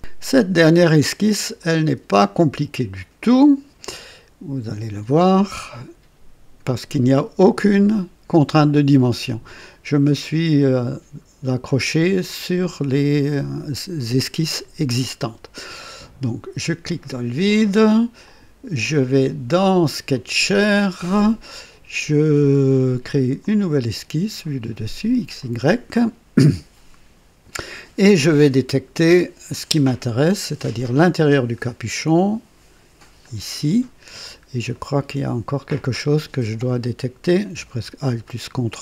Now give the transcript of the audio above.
Cette dernière esquisse, elle n'est pas compliquée du tout. Vous allez le voir, parce qu'il n'y a aucune contrainte de dimension. Je me suis accroché sur les esquisses existantes. Donc je clique dans le vide, je vais dans Sketcher, je crée une nouvelle esquisse, vue de dessus, XY, et je vais détecter ce qui m'intéresse, c'est-à-dire l'intérieur du capuchon, ici, et je crois qu'il y a encore quelque chose que je dois détecter, je presse Alt plus CTRL